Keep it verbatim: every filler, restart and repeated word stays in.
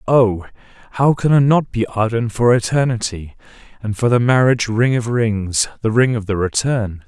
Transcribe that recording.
Oh, how can I not be ardent for eternity, and for the marriage ring of rings, the ring of the return?